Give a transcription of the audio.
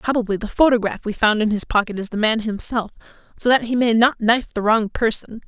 Probably the photograph we found in his pocket is the man himself, so that he may not knife the wrong person.